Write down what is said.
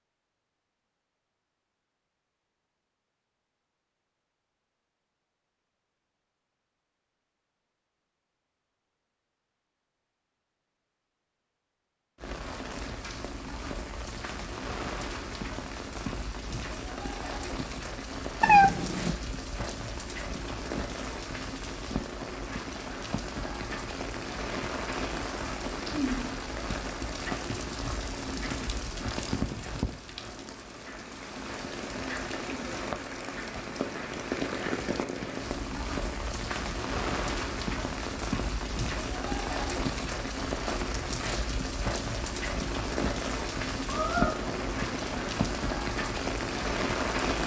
(no speech)